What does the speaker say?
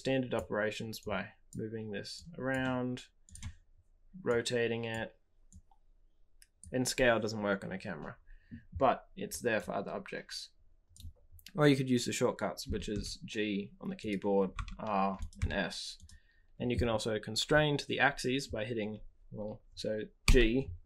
standard operations by moving this around, rotating it. And scale doesn't work on a camera, but it's there for other objects. Or you could use the shortcuts, which is G on the keyboard, R and S. And you can also constrain to the axes by hitting, well, so G